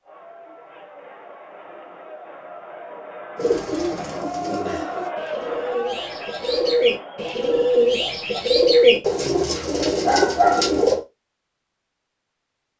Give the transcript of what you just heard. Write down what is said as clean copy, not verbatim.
(no speech)